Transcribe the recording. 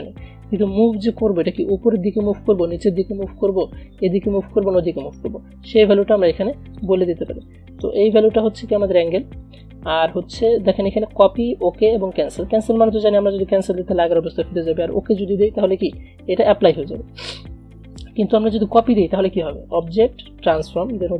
দেখো মুভ যে করব এটা কি উপরের দিকে মুভ করব, নিচের দিকে মুভ করব, এদিকে মুভ করব না ওদিকে মুভ করব, সেই ভ্যালুটা আমরা এখানে বলে দিতে পারি। তো এই ভ্যালুটা হচ্ছে কি আমাদের অ্যাঙ্গেল। আর হচ্ছে দেখেন এখানে কপি, ওকে এবং ক্যান্সেল। ক্যান্সেল মানে তো জানি আমরা যদি ক্যান্সেল দিই তাহলে আগের অবস্থায় ফিরে যাবে, আর ওকে যদি দিই তাহলে কি এটা অ্যাপ্লাই হয়ে যাবে। কিন্তু আমরা যদি কপি দিই তাহলে কি হবে, অবজেক্ট ট্রান্সফর্ম দেন